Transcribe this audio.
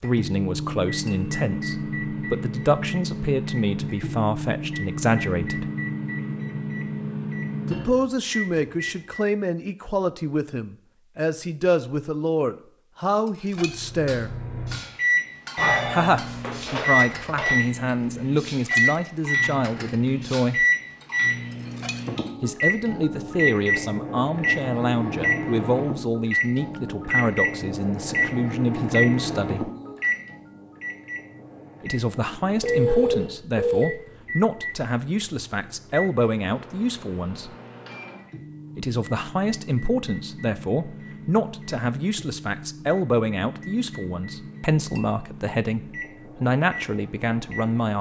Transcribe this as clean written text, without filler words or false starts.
The reasoning was close and intense, but the deductions appeared to me to be far-fetched and exaggerated. Suppose a shoemaker should claim an equality with him, as he does with a lord. How he would stare! "Ha ha!" he cried, clapping his hands and looking as delighted as a child with a new toy. "It's evidently the theory of some armchair lounger who evolves all these neat little paradoxes in the seclusion of his own study. It is of the highest importance, therefore, not to have useless facts elbowing out the useful ones. It is of the highest importance, therefore, not to have useless facts elbowing out the useful ones." Pencil mark at the heading, and I naturally began to run my